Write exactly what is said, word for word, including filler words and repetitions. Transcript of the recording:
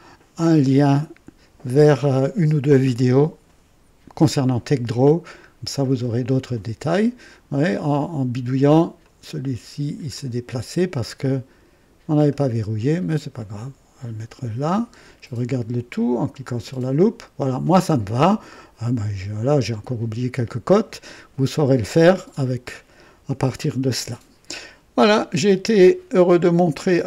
un lien vers une ou deux vidéos concernant TechDraw. Comme ça, vous aurez d'autres détails. Ouais, en, en bidouillant, celui-ci, il s'est déplacé parce que on n'avait pas verrouillé, mais c'est pas grave. On va le mettre là. Je regarde le tout en cliquant sur la loupe. Voilà, moi, ça me va. Ah, ben, je, là, j'ai encore oublié quelques cotes. Vous saurez le faire avec, à partir de cela. Voilà, j'ai été heureux de montrer